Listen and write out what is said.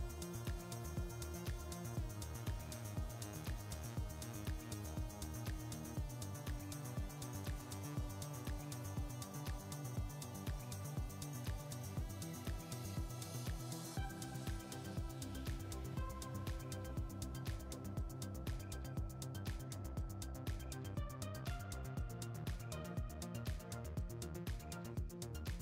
(no speech)